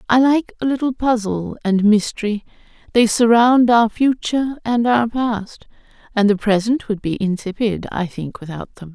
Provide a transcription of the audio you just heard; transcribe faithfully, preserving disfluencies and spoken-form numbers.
I like a little puzzle and mystery. They surround our future and our past, and the present would be insipid, I think, without them.